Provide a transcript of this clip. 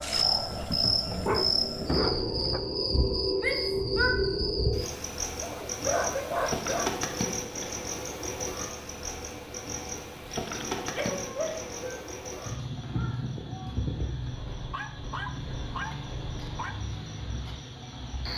(no speech)